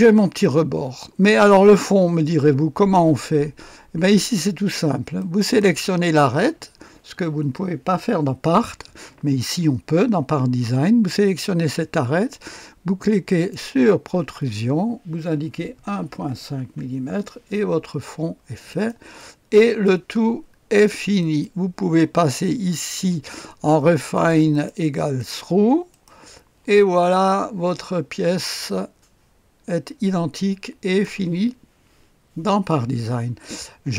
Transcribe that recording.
J'ai mon petit rebord. Mais alors le fond, me direz-vous, comment on fait? Eh bien ici c'est tout simple. Vous sélectionnez l'arête, ce que vous ne pouvez pas faire dans Part, mais ici on peut dans Part Design. Vous sélectionnez cette arête, vous cliquez sur protrusion, vous indiquez 1,5 mm et votre fond est fait. Et le tout est fini. Vous pouvez passer ici en Refine égale Through. Et voilà, votre pièce est identique et finie dans Part Design.